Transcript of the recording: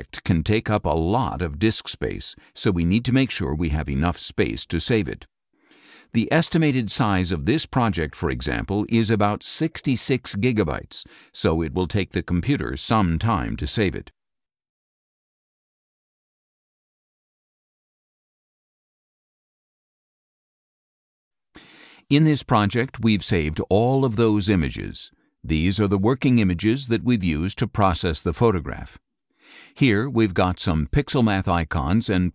can take up a lot of disk space, so we need to make sure we have enough space to save it. The estimated size of this project, for example, is about 66 gigabytes, so it will take the computer some time to save it. In this project, we've saved all of those images. These are the working images that we've used to process the photograph. Here we've got some Pixelmath icons and